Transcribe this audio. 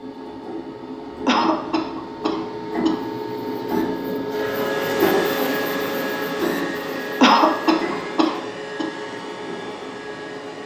(no speech)